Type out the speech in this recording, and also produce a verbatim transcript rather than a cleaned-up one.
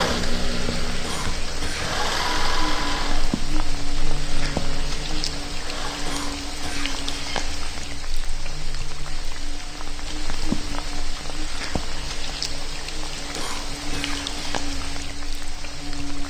(no speech)